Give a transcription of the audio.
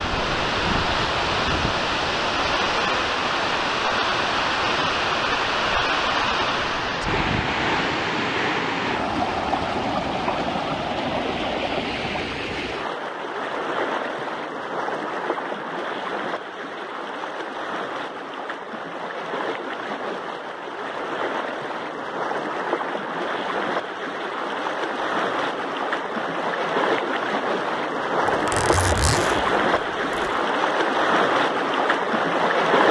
(no speech)